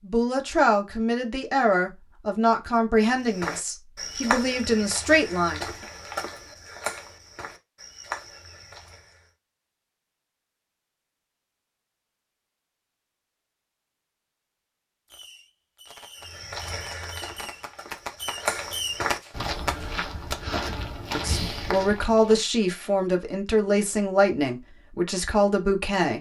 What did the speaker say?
Boulatruelle committed the error of not comprehending this. He believed in the straight line. We'll recall the sheaf formed of interlacing lightning, which is called a bouquet.